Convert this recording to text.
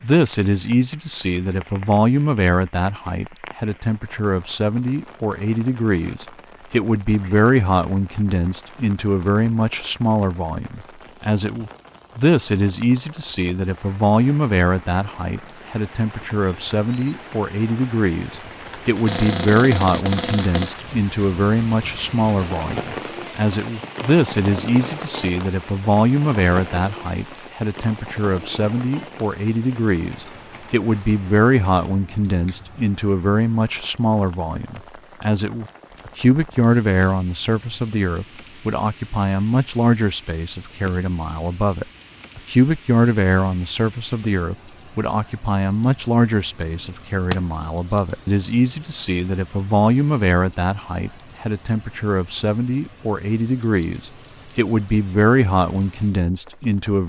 this, it is easy to see that if a volume of air at that height had a temperature of 70 or 80 degrees, it would be very hot when condensed into a very much smaller volume. This, it is easy to see that if a volume of air at that height had a temperature of 70 or 80 degrees, it would be very hot when condensed into a very much smaller volume. This, it is easy to see that if a volume of air at that height had a temperature of 70 or 80 degrees, it would be very hot when condensed into a very much smaller volume. A cubic yard of air on the surface of the Earth would occupy a much larger space if carried a mile above it. A cubic yard of air on the surface of the Earth would occupy a much larger space if carried a mile above it. It is easy to see that if a volume of air at that height had a temperature of 70 or 80 degrees, it would be very hot when condensed into a